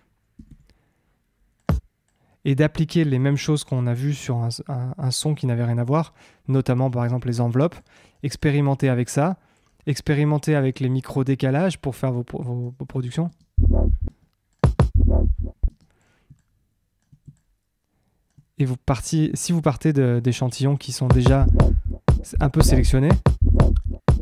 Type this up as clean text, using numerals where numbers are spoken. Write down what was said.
et d'appliquer les mêmes choses qu'on a vues sur un son qui n'avait rien à voir, notamment par exemple les enveloppes. Expérimentez avec ça, expérimentez avec les micro-décalages pour faire vos productions. Et si vous partez d'échantillons qui sont déjà un peu sélectionnés,